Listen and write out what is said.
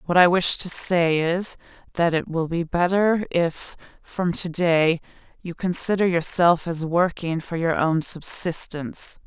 What I wish to say is that it will be better if, from today, you consider yourself as working for your own subsistence.